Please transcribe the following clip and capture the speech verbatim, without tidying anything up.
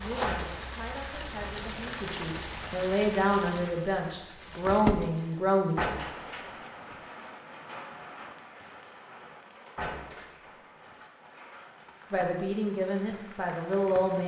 They lay down under the bench, groaning and groaning. By the beating given him by the little old man.